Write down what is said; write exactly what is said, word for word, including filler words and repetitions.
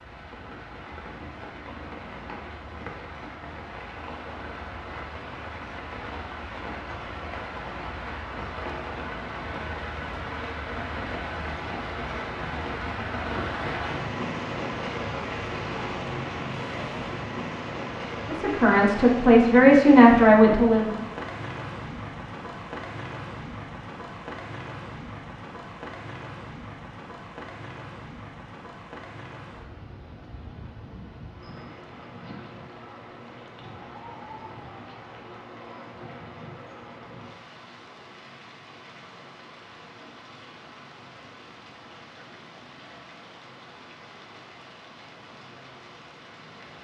This occurrence took place very soon after I went to live.